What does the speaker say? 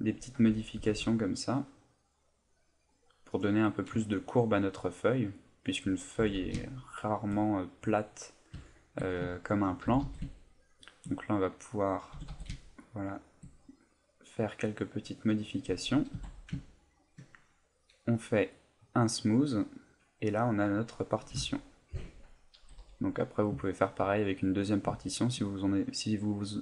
des petites modifications comme ça, pour donner un peu plus de courbe à notre feuille, puisqu'une feuille est rarement plate comme un plan. Donc là on va pouvoir faire quelques petites modifications. On fait un smooth, et là on a notre partition. Donc après vous pouvez faire pareil avec une deuxième partition si vous